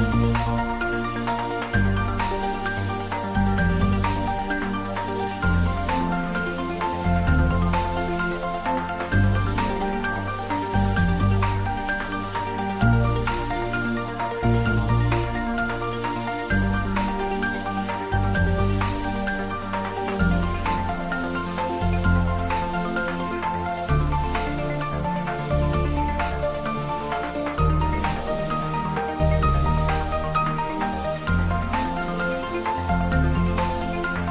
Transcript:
(no speech)